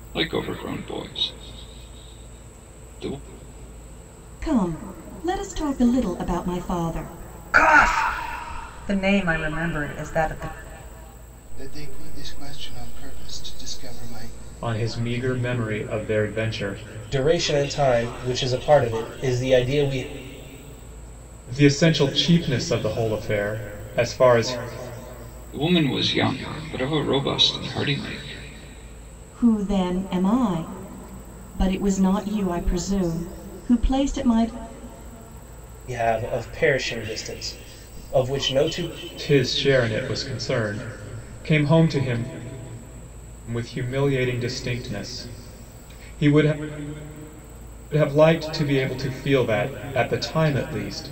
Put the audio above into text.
like overgrown boys. Come, let us talk a little about my father. The name I remembered is that of the... Did they include this question on purpose to discover on his meager memory of their adventure? Duration and time, which is a part of it, is the idea the essential cheapness of the whole affair, as far as... The woman was young, but of a robust and hearty make. Who, then, am I? But it was not you, I presume, who placed at my... We have of perishing distance, of which no two... His share in it was concerned, came home to him with humiliating distinctness. He would have liked to be able to feel that, at the time at least,